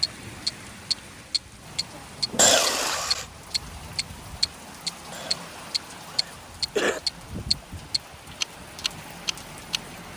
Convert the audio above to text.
(no speech)